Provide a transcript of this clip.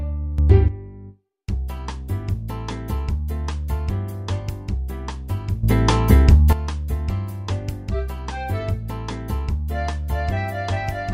(no speech)